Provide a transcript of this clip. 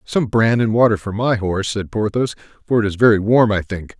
"Some bran and water for my horse," said Porthos, "for it is very warm, I think."